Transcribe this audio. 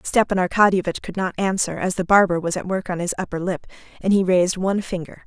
Stepan Arkadyevitch could not answer, as the barber was at work on his upper lip, and he raised one finger.